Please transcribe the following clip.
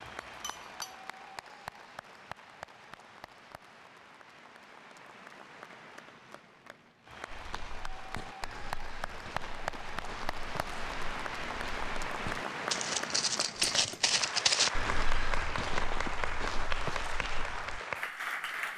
(no speech)